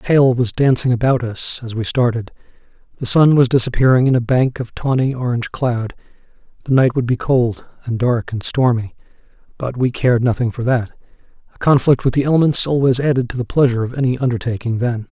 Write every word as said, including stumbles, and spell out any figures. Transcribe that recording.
Hail was dancing about us as we started. The sun was disappearing in a bank of tawny orange cloud. The night would be cold and dark and stormy, but we cared nothing for that. A conflict with the elements always added to the pleasure of any undertaking then.